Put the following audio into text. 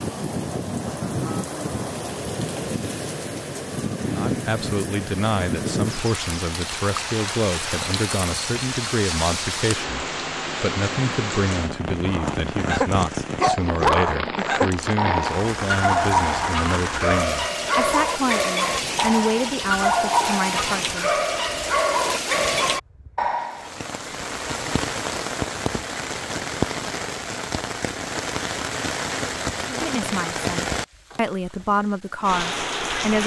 Not absolutely deny that some portions of the terrestrial globe had undergone a certain degree of modification, but nothing could bring him to believe that he was not, sooner or later, to resume his old line of business in the Mediterranean. I sat quietly and awaited the hour fixed for my departure. Witness my ascent, quietly at the bottom of the car, and as